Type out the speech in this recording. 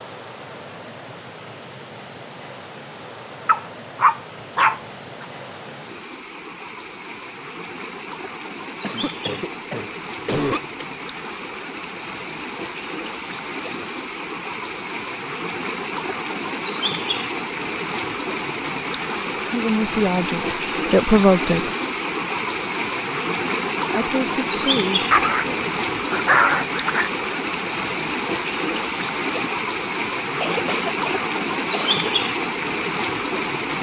Even with the object that provoked it, I tasted too.